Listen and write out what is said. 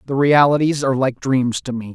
The realities are like dreams to me.